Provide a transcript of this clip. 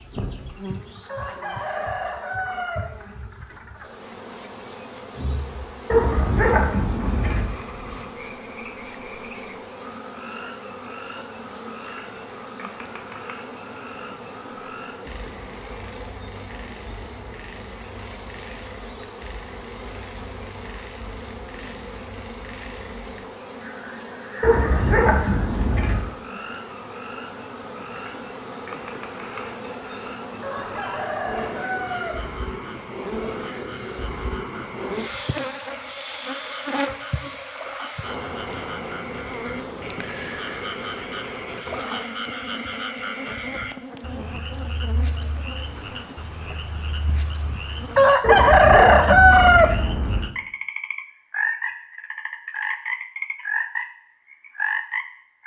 Mhm.